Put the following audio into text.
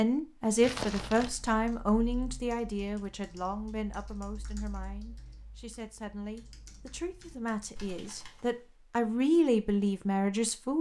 Then, as if for the first time owning to the idea which had long been uppermost in her mind, she said suddenly, "The truth of the matter is that I really believe marriage is foolish.